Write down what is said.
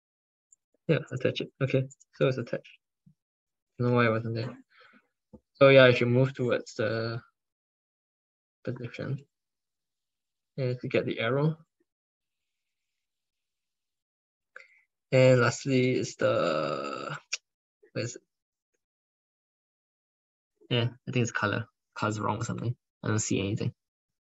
Yeah, attach it. Okay, so it's attached. I don't know why it wasn't there. So yeah, I should move towards the position and to get the arrow. And lastly is the, where is it? Yeah, I think it's color. Color's wrong or something. I don't see anything.